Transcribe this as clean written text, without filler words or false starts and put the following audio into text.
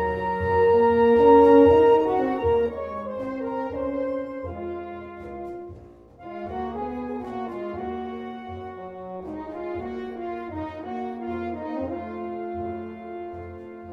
(no speech)